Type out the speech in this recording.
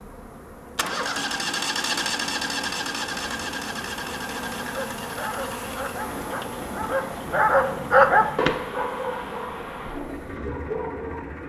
(no speech)